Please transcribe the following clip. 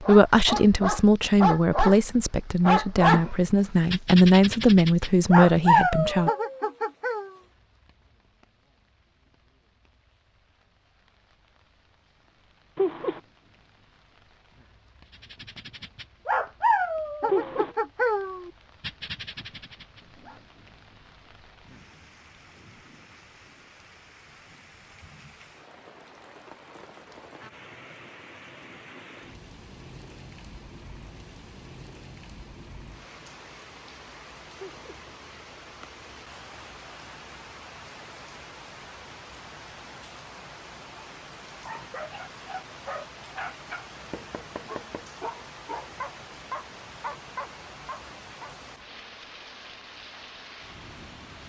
We were ushered into a small chamber where a police inspector noted down our prisoner's name and the names of the men with whose murder he had been charged.